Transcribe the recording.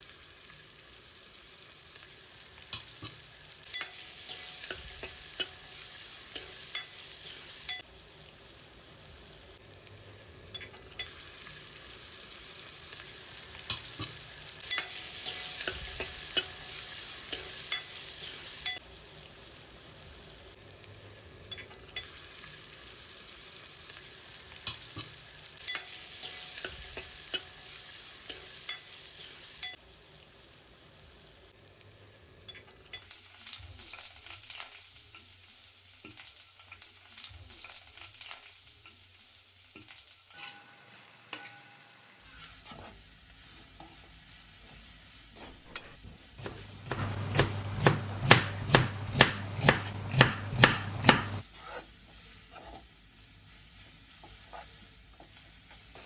(no speech)